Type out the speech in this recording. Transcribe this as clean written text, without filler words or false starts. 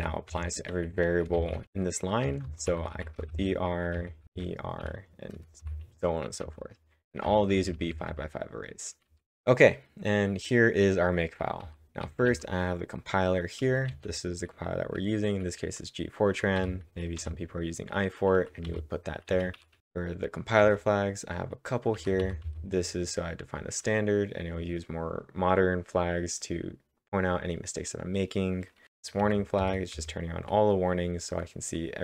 now applies to every variable in this line. So I could put dr, er, and so on and so forth. And all of these would be 5x5 arrays. Okay, and here is our makefile. Now first I have the compiler here. This is the compiler that we're using. In this case it's gfortran. Maybe some people are using ifort and you would put that there. For the compiler flags, I have a couple here. This is so I define the standard, and it will use more modern flags to point out any mistakes that I'm making. This warning flag is just turning on all the warnings so I can see